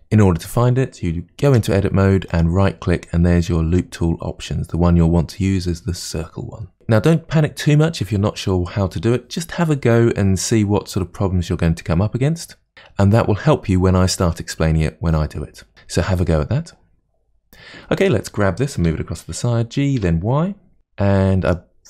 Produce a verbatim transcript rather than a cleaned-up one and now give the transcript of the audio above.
In order to find it, you go into edit mode and right click, and there's your loop tool options. The one you'll want to use is the circle one. Now don't panic too much if you're not sure how to do it. Just have a go and see what sort of problems you're going to come up against, and that will help you when I start explaining it when I do it. So have a go at that. Okay, let's grab this and move it across to the side. G, then Y, and I